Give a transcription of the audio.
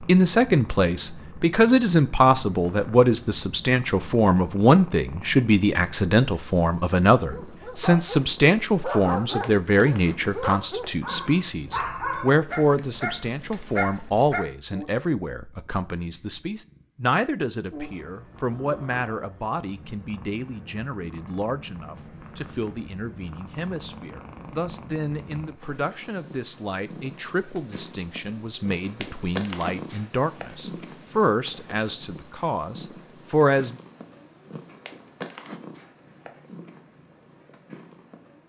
In the second place, because it is impossible that what is the substantial form of one thing should be the accidental form of another, since substantial forms of their very nature constitute species, wherefore the substantial form always and everywhere accompanies the species. Neither does it appear from what matter a body can be daily generated large enough to fill the intervening hemisphere. Thus then, in the production of this light, a triple distinction was made between light and darkness. First, as to the cause, for as